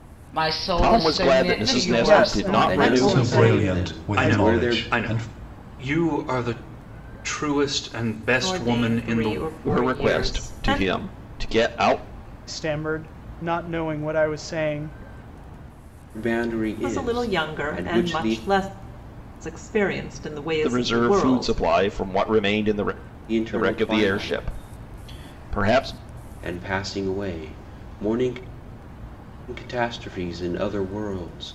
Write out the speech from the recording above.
My soul Tom was glad that Mrs. Nestor did not remove him. Brilliant with knowledge. I know. You are the truest and best woman in the world. Her request to him to get out. Stammered, not knowing what I was saying. Boundary was a little younger and much less experienced in the ways of the reserve food supply from what remained in the wreck of the airship. Perhaps. And passing away, mourning catastrophes in other worlds.